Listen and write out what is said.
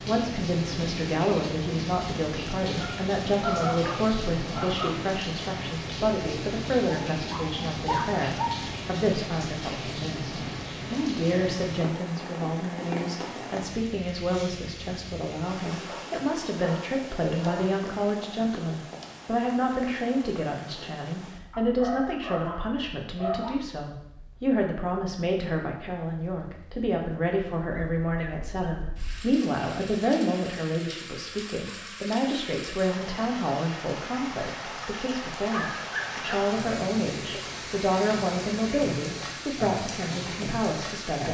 once convinced Mr. Galloway that he was not the guilty party, and that gentleman would forthwith issue fresh instructions to Butterby for the further investigation of the affair. Of this Arthur felt convinced. "My dear," said Jenkins, revolving the news, and speaking as well as his chest would allow him, "it must have been a trick played him by the young college gentleman; but I have not been trained to get on Miss Channing, and it is nothing short of punishment to me to do so. You heard the promise made to her by Caroline Yorke, to be up and ready for her every morning at 7. Meanwhile, at the very moment her ladyship was speaking, the magistrates were in the town hall in full conclave, the case before them. A child of her own age, the daughter of one of the nobility, was brought to Kensington Palace to spend the